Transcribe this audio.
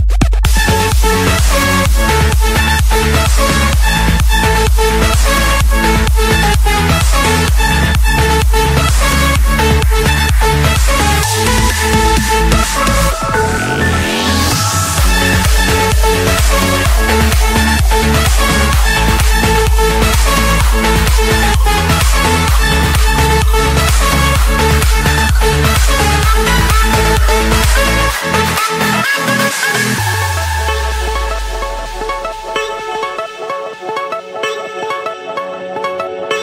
(no speech)